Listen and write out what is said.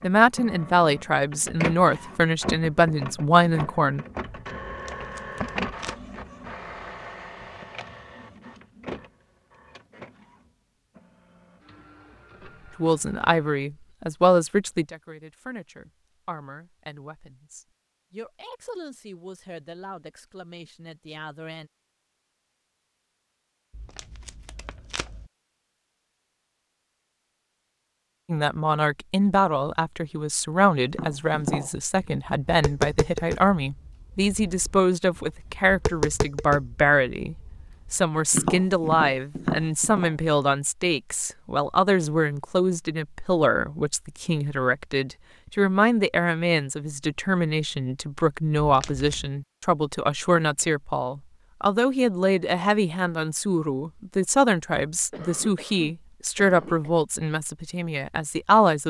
The mountain and valley tribes in the north furnished in abundance wine and corn. Jewels and ivory, as well as richly decorated furniture, armor, and weapons. "Your Excellency," was heard the loud exclamation at the other end. That monarch in battle after he was surrounded, as Ramses II had been, by the Hittite army. These he disposed of with characteristic barbarity. Some were skinned alive, and some impaled on stakes, while others were enclosed in a pillar which the king had erected to remind the Aramaeans of his determination to brook no opposition, trouble to Ashur-natsir-pal. Although he had laid a heavy hand on Suru, the southern tribes, the Suhi, stirred up revolts in Mesopotamia as the allies of